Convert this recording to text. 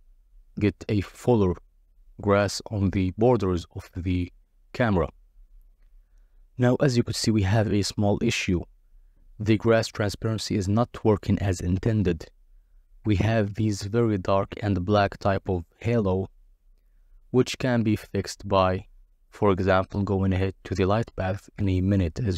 get a fuller grasp on the borders of the camera. Now, as you can see, we have a small issue. The grass transparency is not working as intended. We have these very dark and black type of halo, which can be fixed by, for example, going ahead to the light path in a minute, as